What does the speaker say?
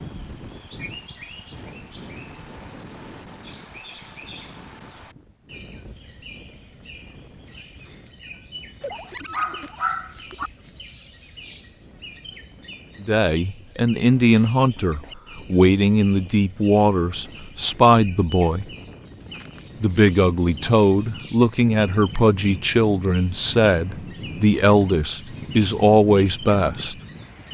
They, an Indian hunter, wading in the deep waters, spied the boy. The big ugly toad, looking at her pudgy children, said, "The eldest is always best."